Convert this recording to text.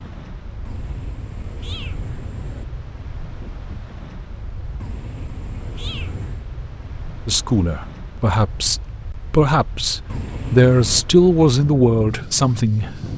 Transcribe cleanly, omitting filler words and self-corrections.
The schooner. Perhaps there still was in the world something